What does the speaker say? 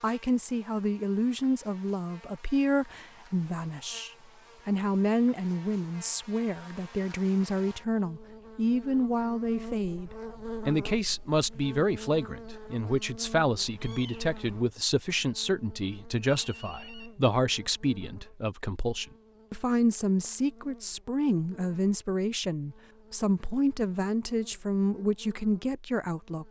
I can see how the illusions of love appear and vanish, and how men and women swear that their dreams are eternal, even while they fade. And the case must be very flagrant, in which its fallacy could be detected with sufficient certainty to justify the harsh expedient of compulsion. Find some secret spring of inspiration, some point of vantage from which you can get your outlook,